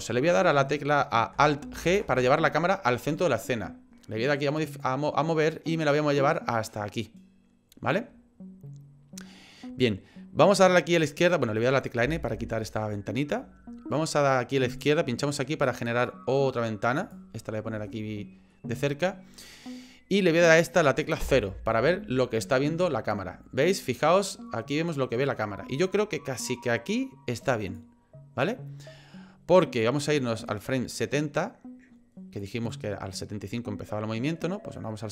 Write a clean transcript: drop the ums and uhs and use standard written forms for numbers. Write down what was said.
O sea, le voy a dar a la tecla a Alt-G para llevar la cámara al centro de la escena. Le voy a dar aquí a mover y me la voy a llevar hasta aquí, ¿vale? Bien, vamos a darle aquí a la izquierda. Bueno, le voy a dar la tecla N para quitar esta ventanita. Vamos a dar aquí a la izquierda, pinchamos aquí para generar otra ventana. Esta la voy a poner aquí de cerca. Y le voy a dar a esta la tecla 0 para ver lo que está viendo la cámara. ¿Veis? Fijaos, aquí vemos lo que ve la cámara. Y yo creo que casi que aquí está bien, ¿vale? Porque vamos a irnos al frame 70, que dijimos que al 75 empezaba el movimiento, ¿no? Pues vamos al